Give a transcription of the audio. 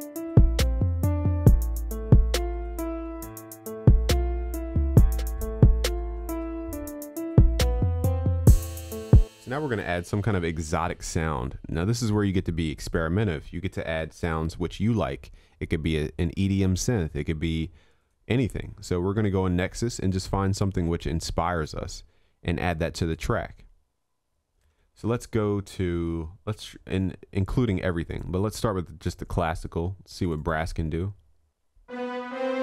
Now we're going to add some kind of exotic sound. Now this is where you get to be experimental. You get to add sounds which you like. It could be an EDM synth. It could be anything. So we're going to go in Nexus and just find something which inspires us and add that to the track. So let's go to, including everything, but let's start with just the classical, see what brass can do.